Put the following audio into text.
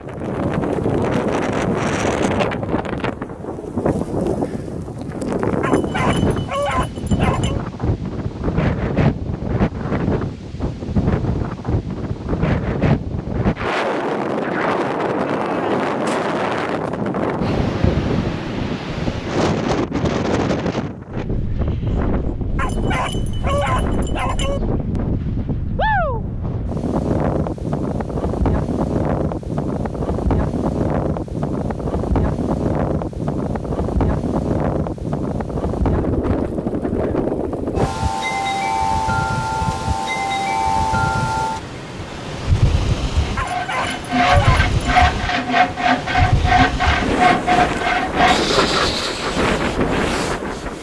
(no speech)